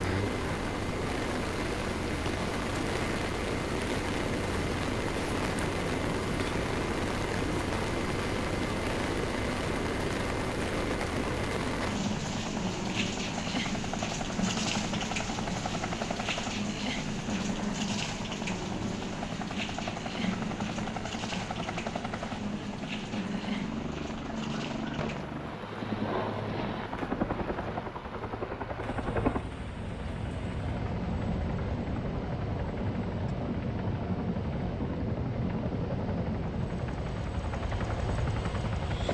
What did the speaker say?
(no speech)